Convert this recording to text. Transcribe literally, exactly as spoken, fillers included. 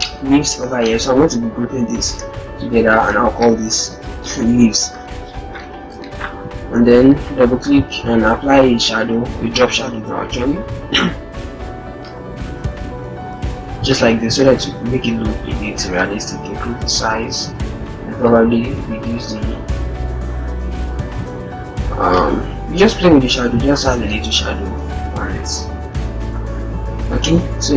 leaves over here. So I'm going to be grouping this together, and I'll call this leaves. And then double click and apply a shadow, a drop shadow now actually. Just like this, so that to make it look a bit realistic. Increase the size and probably reduce the um you just play with the shadow, just add a little shadow on it. Okay, so